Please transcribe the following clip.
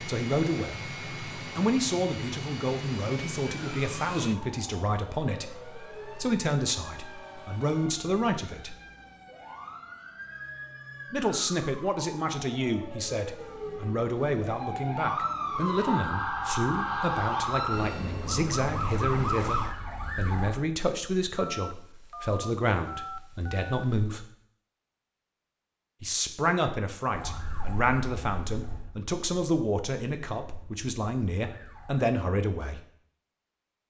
So he rode away, and when he saw the beautiful golden road, he thought it would be 1,000 pities to ride upon it. So he turned aside, and rode to the right of it. "Little snippet, what does it matter to you?" he said, and rode away without looking back. Then the little man flew about like lightning, zigzag hither and thither, and whomever he touched with his cudgel fell to the ground and dared not move. He sprang up in a fright, and ran to the fountain, and took some of the water in a cup which was lying near, and then hurried away.